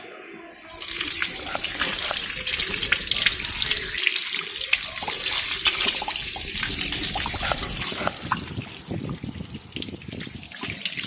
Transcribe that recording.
(no speech)